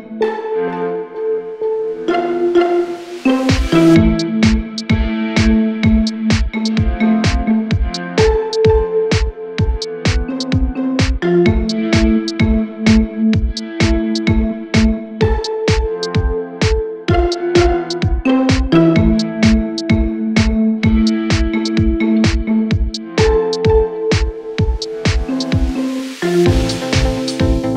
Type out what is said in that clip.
(no speech)